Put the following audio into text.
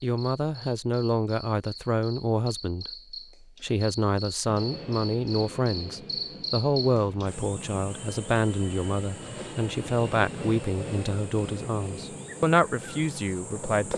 Your mother has no longer either throne or husband. She has neither son, money, nor friends. The whole world, my poor child, has abandoned your mother, and she fell back weeping into her daughter's arms. I will not refuse you, replied